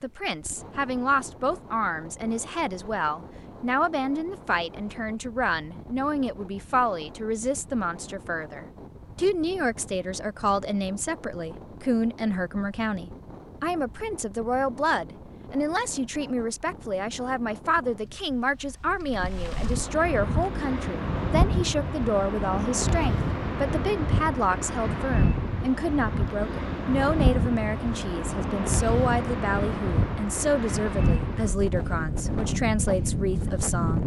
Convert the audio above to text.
The prince, having lost both arms and his head as well, now abandoned the fight and turned to run, knowing it would be folly to resist the monster further. 2 New York staters are called and named separately, Coon and Herkimer County. I am a prince of the royal blood, and unless you treat me respectfully, I shall have my father the king march his army on you and destroy your whole country. Then he shook the door with all his strength, but the big padlocks held firm and could not be broken. No Native American cheese has been so widely ballyhooed and so deservedly as Liederkranz, which translates wreath of song.